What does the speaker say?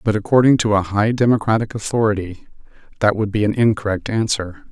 But according to a high Democratic authority, that would be an incorrect answer.